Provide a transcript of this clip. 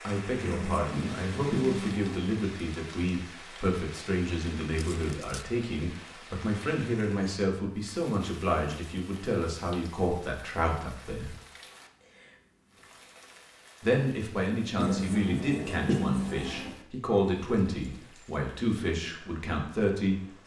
I beg your pardon. I hope you will forgive the liberty that we, perfect strangers in the neighborhood, are taking, but my friend here and myself would be so much obliged if you would tell us how you caught that trout up there. Then, if by any chance he really did catch one fish, he called it 20, while 2 fish would count 30,